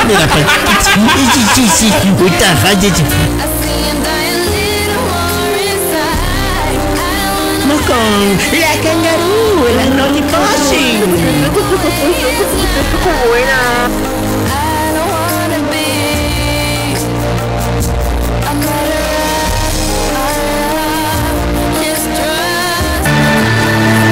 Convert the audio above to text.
La kangaroo, la naughty pushing. Buena.